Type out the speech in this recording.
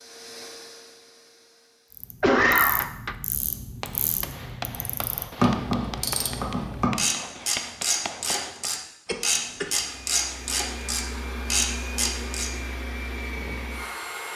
(no speech)